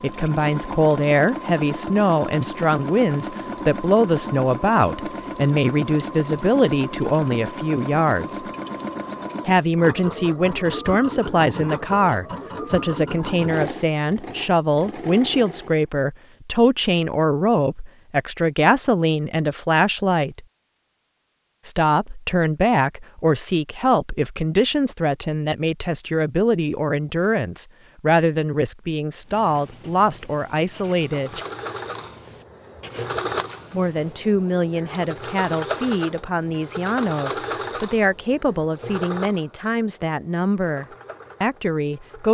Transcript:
It combines cold air, heavy snow, and strong winds that blow the snow about and may reduce visibility to only a few yards. Have emergency winter storm supplies in the car, such as a container of sand, shovel, windshield scraper, tow chain or rope, extra gasoline, and a flashlight. Stop, turn back, or seek help if conditions threaten that may test your ability or endurance, rather than risk being stalled, lost, or isolated. More than 2 million head of cattle feed upon these llanos, but they are capable of feeding many times that number. Factory, go